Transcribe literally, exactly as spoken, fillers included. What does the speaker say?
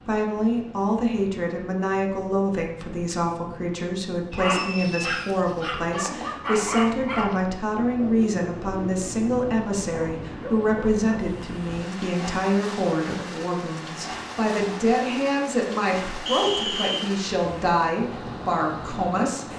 Finally, all the hatred and maniacal loathing for these awful creatures who had placed me in this horrible place was centered by my tottering reason upon this single emissary who represented to me the entire horde of Warhoons. By the dead hands at my throat, but he shall die, Bar Comus.